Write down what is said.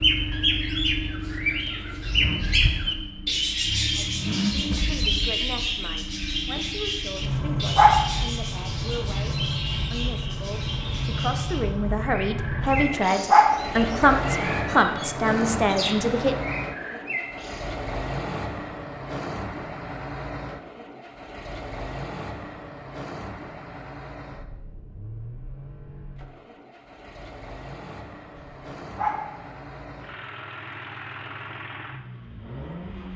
Actually, just witnessed mine. When she was told to rewind, turn the bed to her way, unmiserable, she crossed the room with a hurried, heavy tread and clumped down the stairs into the kitchen.